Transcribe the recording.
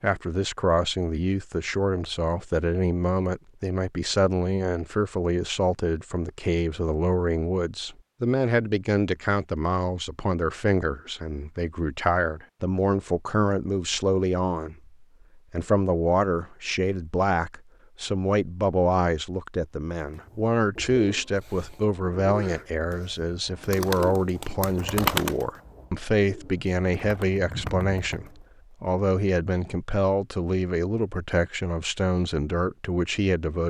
After this crossing, the youth assured himself that at any moment they might be suddenly and fearfully assaulted from the caves of the lowering woods. The men had begun to count the miles upon their fingers, and they grew tired. The mournful current moved slowly on, and from the water, shaded black, some white bubble eyes looked at the men. One or two stepped with over-valiant airs, as if they were already plunged into war. Faith began a heavy explanation. Although he had been compelled to leave a little protection of stones and dirt to which he had devoted